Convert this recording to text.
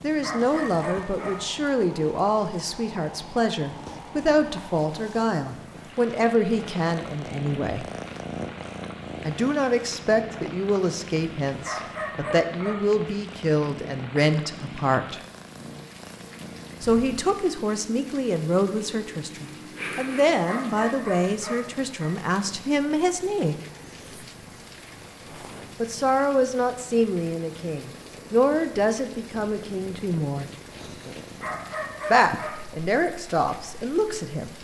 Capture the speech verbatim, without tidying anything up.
There is no lover but would surely do all his sweetheart's pleasure, without default or guile, whenever he can in any way. I do not expect that you will escape hence, but that you will be killed and rent apart. So he took his horse meekly and rode with Sir Tristram. And then, by the way, Sir Tristram asked him his name. But sorrow is not seemly in a king, nor does it become a king to mourn. Back, and Eric stops and looks at him.